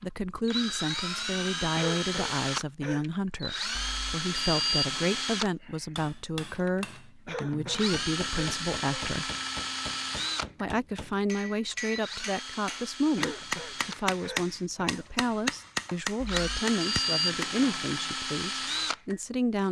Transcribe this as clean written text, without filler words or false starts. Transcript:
The concluding sentence fairly dilated the eyes of the young hunter, for he felt that a great event was about to occur in which he would be the principal actor. Why, I could find my way straight up to that cot this moment. If I was once inside the palace, usual, her attendants let her do anything she pleased, and sitting down